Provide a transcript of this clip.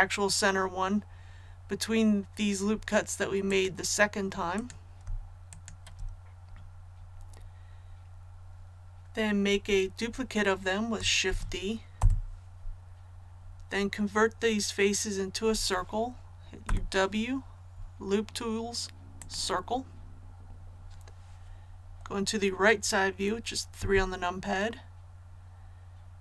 actual center one between these loop cuts that we made the second time. Then make a duplicate of them with Shift D. Then convert these faces into a circle. Hit your W, Loop Tools, Circle. Go into the right side view, just 3 on the numpad.